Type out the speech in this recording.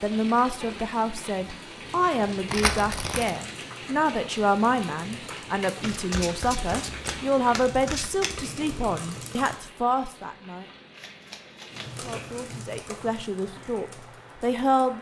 Then the master of the house said, "I am the Gruagach Gaire. Now that you are my man, and have eaten your supper, you'll have a bed of silk to sleep on." He had to fast that night. 12 daughters ate the flesh of the stork. They hurled